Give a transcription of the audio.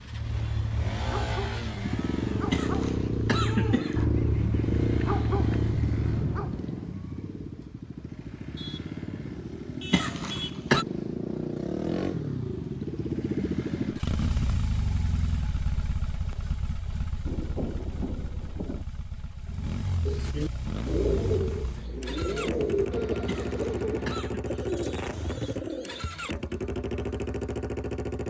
(no speech)